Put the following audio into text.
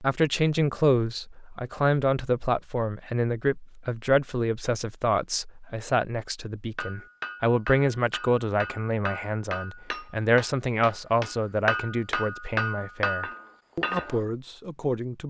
After changing clothes, I climbed onto the platform, and in the grip of dreadfully obsessive thoughts, I sat next to the beacon. I will bring as much gold as I can lay my hands on, and there is something else also that I can do towards paying my fare. Upwards, according to